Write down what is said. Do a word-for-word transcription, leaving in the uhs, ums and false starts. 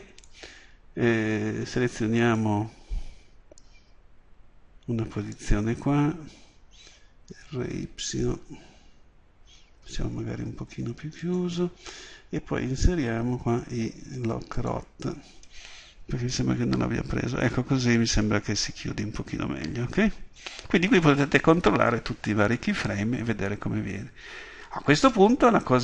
e selezioniamo una posizione qua, R Y, facciamo magari un pochino più chiuso, e poi inseriamo qua i lock rot, perché mi sembra che non l'abbia preso. Ecco, così mi sembra che si chiudi un pochino meglio, ok? Quindi qui potete controllare tutti i vari keyframe e vedere come viene. A questo punto la cosa